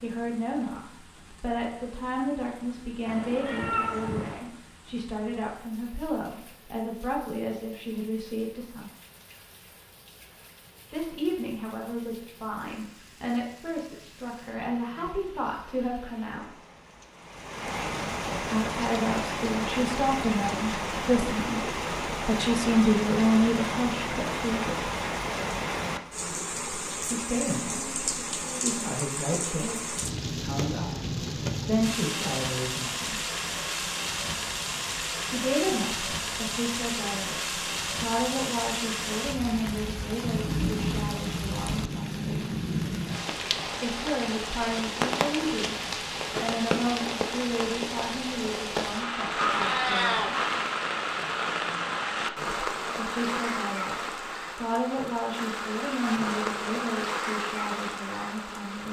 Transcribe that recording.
He heard no knock, but at the time the darkness began vaguely to hold away, she started up from her pillow as abruptly as if she had received a summons. This evening, however, was fine, and at first it struck her as a happy thought to have come out. Outside that school, she stopped a moment, listening, but she seemed to hear only the hush that filled it. She's there. She started right there, hung up. Then she started her mother. She gave a nut, but she felt out of it. Part of it was she holding her hand with a great weight to the shadows along the street. The third was part of the circle and deep, and in a moment the two ladies saw him leave with one step to the she felt out of it. Part of it was she holding her hand with a great weight to the shadows along the street.